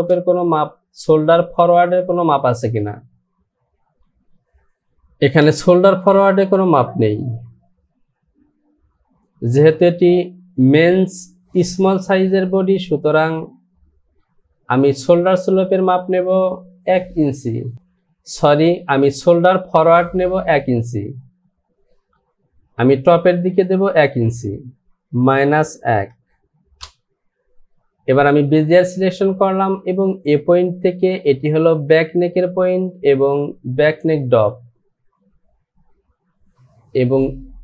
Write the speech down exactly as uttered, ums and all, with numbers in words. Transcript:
মাপের কোনো মাপ শোল্ডার ফরওয়ার্ডের কোনো মাপ আছে কিনা এখানে শোল্ডার ফরওয়ার্ডে কোনো মাপ নেই যেহেতু এটি মেন্স স্মল সাইজের বডি সুতরাং আমি শোল্ডার স্লোপের মাপ নেব এক ইঞ্চি সরি আমি শোল্ডার ফরওয়ার্ড নেব এক ইঞ্চি আমি টপের দিকে দেব এক ইঞ্চি মাইনাস এক এবার আমি বেজিয়ার সিলেকশন করলাম এবং এ পয়েন্ট থেকে এটি হলো ব্যাক নেকের পয়েন্ট এবং ব্যাক নেক ডপ এবং